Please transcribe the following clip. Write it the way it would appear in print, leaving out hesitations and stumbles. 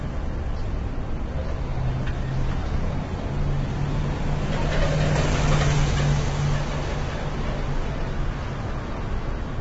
(no speech)